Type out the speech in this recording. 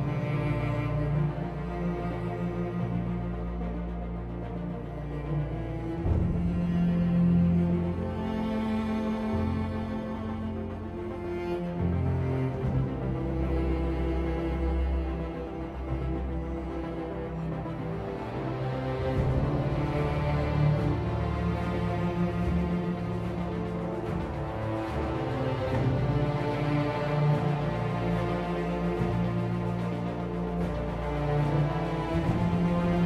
(no speech)